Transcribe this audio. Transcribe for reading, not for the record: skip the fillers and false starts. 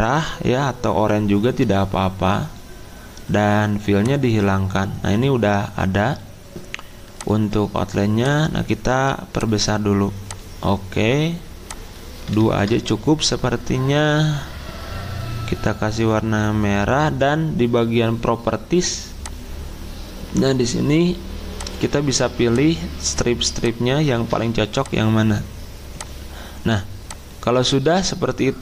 merah ya atau oranye juga tidak apa-apa, dan fillnya dihilangkan. Nah ini udah ada untuk outline-nya. Nah kita perbesar dulu. Oke, 2 aja cukup sepertinya. Kita kasih warna merah, dan di bagian properties, nah di sini kita bisa pilih strip-stripnya yang paling cocok yang mana. Nah kalau sudah seperti itu